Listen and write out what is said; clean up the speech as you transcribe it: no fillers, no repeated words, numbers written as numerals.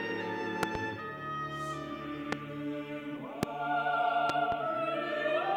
(no speech)